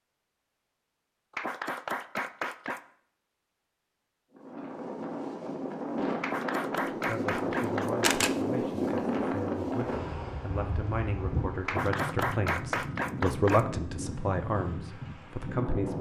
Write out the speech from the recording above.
And left a mining recorder to register claims, was reluctant to supply arms for the company's